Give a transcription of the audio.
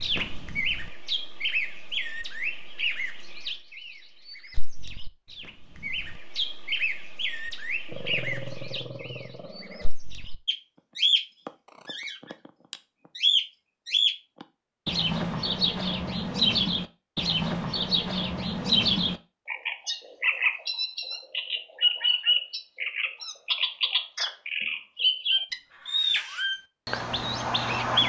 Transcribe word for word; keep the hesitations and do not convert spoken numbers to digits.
(no speech)